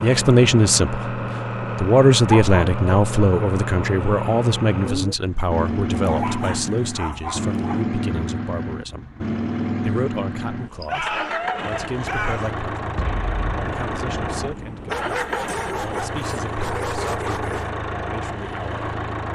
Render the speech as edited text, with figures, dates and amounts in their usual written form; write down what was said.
The explanation is simple. The waters of the Atlantic now flow over the country where all this magnificence and power were developed by slow stages from the rude beginnings of barbarism. They wrote on cotton cloth, on skins prepared like parchment, on the composition of silk and gold, on species of soft made from the